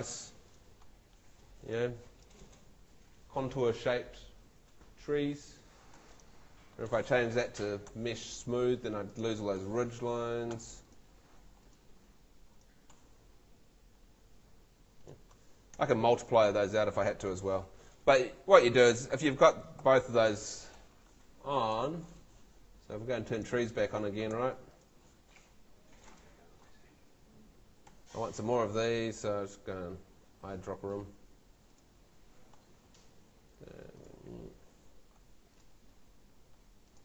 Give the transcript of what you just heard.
contour shaped trees. And if I change that to mesh smooth, then I'd lose all those ridge lines. I can multiply those out if I had to as well. But what you do is, if you've got both of those on, so we're going to turn trees back on again, right? I want some more of these, so I'm just going to eyedropper them.